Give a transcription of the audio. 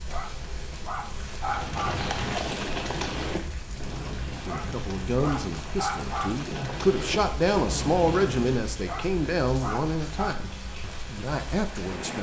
A couple of guns and a pistol or two that could have shot down a small regiment as they came down one at a time. And I afterwards spent